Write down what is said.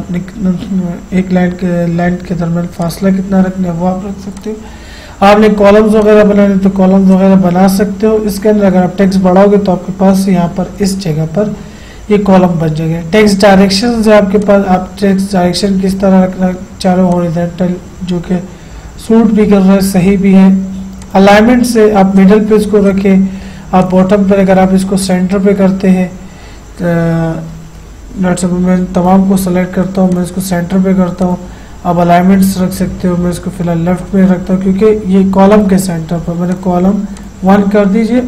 एक लाइन के दरमियान फासला कितना रखना है वो आप रख सकते हो। आपने कॉलम्स वगैरह बनाने तो कॉलम्स वगैरह बना सकते हो। इसके अंदर अगर आप टेक्स्ट बढ़ाओगे तो आपके पास यहाँ पर इस जगह पर ये कॉलम बन जाएगा। टेक्स्ट डायरेक्शन है आपके पास, आप टेक्स्ट डायरेक्शन किस तरह रखना, चारों हॉरिजॉन्टल जो कि सूट भी कर रहा है, सही भी है। अलाइनमेंट से आप मिडल पे इसको रखें, आप बॉटम पर अगर आप इसको सेंटर पे करते हैं, मैं तमाम को सेलेक्ट करता हूँ, मैं इसको सेंटर पे करता हूँ। आप अलाइनमेंट्स रख सकते हो, मैं इसको फिलहाल लेफ्ट में रखता हूँ क्योंकि ये कॉलम के सेंटर पर मैंने कॉलम 1 कर दीजिए